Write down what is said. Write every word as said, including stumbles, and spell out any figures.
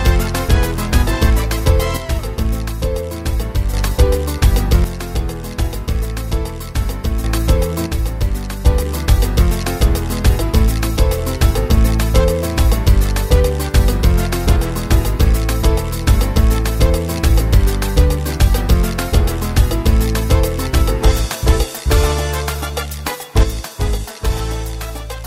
(no speech)